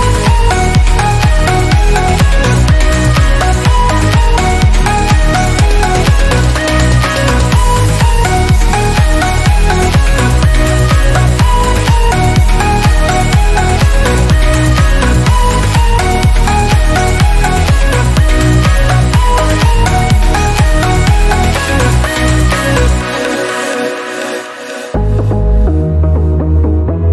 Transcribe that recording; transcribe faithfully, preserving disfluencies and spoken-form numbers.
(no speech)